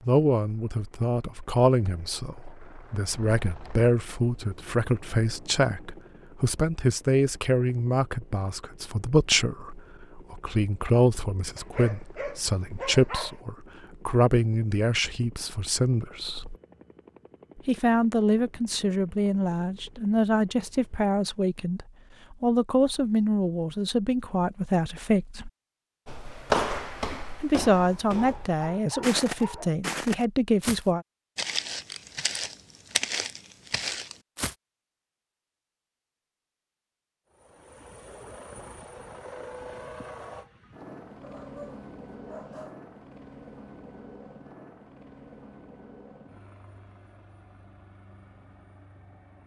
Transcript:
No one would have thought of calling him so, this ragged, barefooted, freckled-faced Czech who spent his days carrying market baskets for the butcher, or clean clothes for Mrs. Quinn, selling chips, or grubbing in the ash heaps for cinders. He found the liver considerably enlarged and the digestive powers weakened, while the course of mineral waters had been quite without effect. And besides, on that day, as it was the 15th, he had to give his wife